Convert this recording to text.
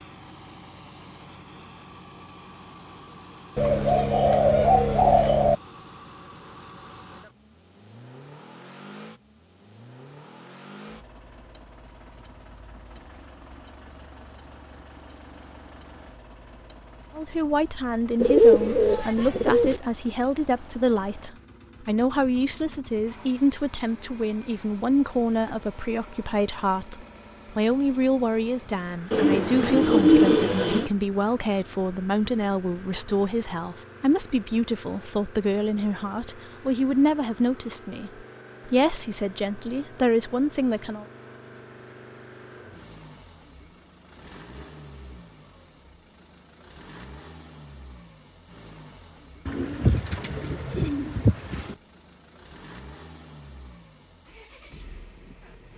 He held her white hand in his own and looked at it as he held it up to the light. I know how useless it is even to attempt to win even one corner of a preoccupied heart. My only real worry is Dan, and I do feel confident that if he can be well cared for, the mountain air will restore his health. I must be beautiful, thought the girl in her heart, or he would never have noticed me. Yes, he said gently, there is one thing that cannot...